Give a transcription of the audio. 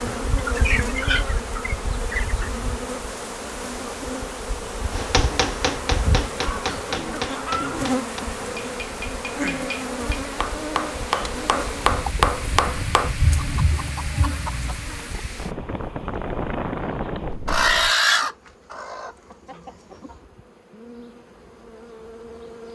(no speech)